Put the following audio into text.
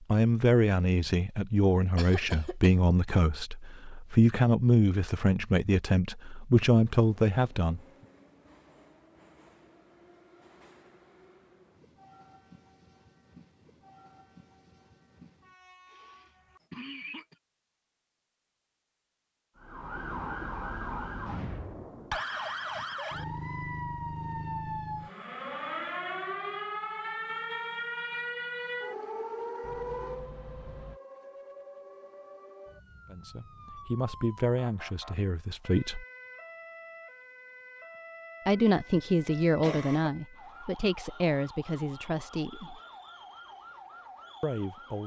I am very uneasy at your and Horatia being on the coast, for you cannot move if the French make the attempt, which I am told they have done. He must be very anxious to hear of this fleet. I do not think he is a year older than I, but takes airs because he's a trustee. Brave old